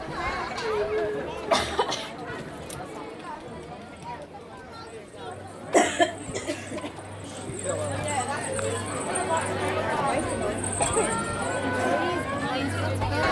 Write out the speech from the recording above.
(no speech)